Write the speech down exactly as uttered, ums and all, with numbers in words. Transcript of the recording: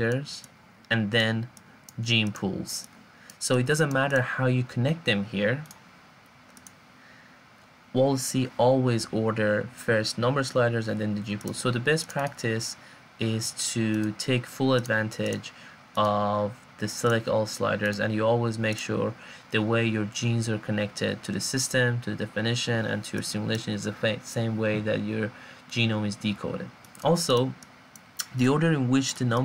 and then gene pools. So it doesn't matter how you connect them here. We'll see always order first number sliders and then the gene pools. So the best practice is to take full advantage of the select all sliders, and you always make sure the way your genes are connected to the system, to the definition, and to your simulation is the same way that your genome is decoded. Also, the order in which the number